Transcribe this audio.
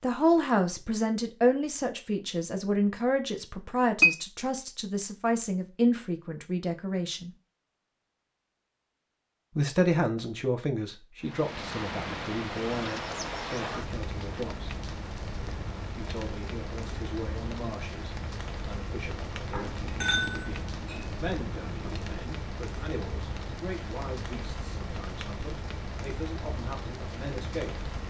The whole house presented only such features as would encourage its proprietors to trust to the sufficing of infrequent redecoration. With steady hands and sure fingers, she dropped some of that liquid into the wine, carefully counting the drops. He told me he had lost his way on the marshes, and a fisherman directed him to the beach. Men don't hunt men, but animals, great wild beasts sometimes hunt them. It doesn't often happen that men escape.